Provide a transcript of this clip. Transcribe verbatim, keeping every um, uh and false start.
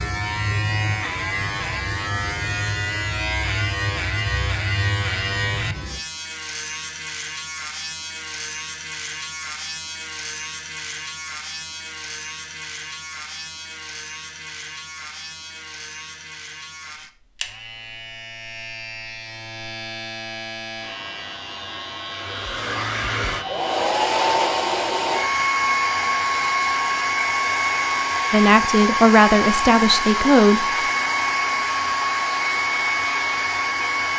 enacted, or rather established a code